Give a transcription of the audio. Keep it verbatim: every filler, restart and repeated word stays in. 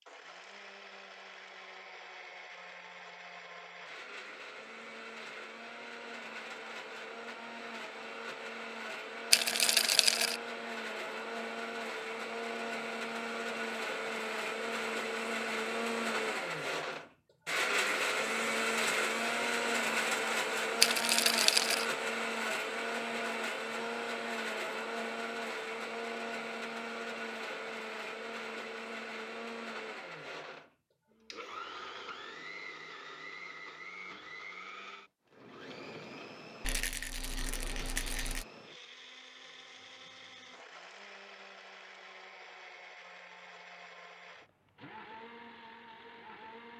(no speech)